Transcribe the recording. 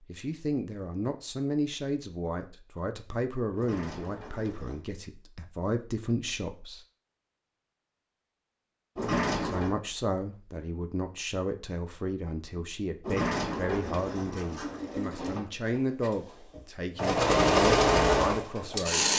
If you think there are not so many shades of white, try to paper a room with white paper and get it at 5 different shops. So much so that he would not show it to Elfrida until she had begged very hard indeed. You must unchain the dog and take him to the by the crossroads.